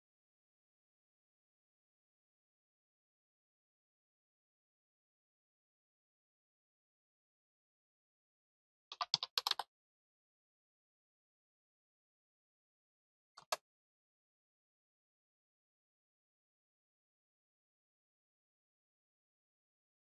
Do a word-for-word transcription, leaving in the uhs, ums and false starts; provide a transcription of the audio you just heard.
(no speech)